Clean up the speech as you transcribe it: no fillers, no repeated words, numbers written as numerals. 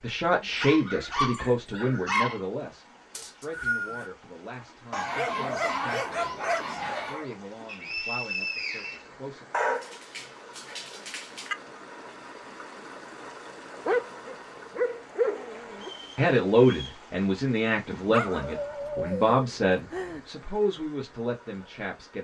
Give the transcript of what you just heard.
The shot shaved us pretty close to windward, nevertheless, striking the water for the last time, just down the pathway, hurrying along and plowing up the surface close enough. Had it loaded and was in the act of leveling it when Bob said, "Suppose we was to let them chaps get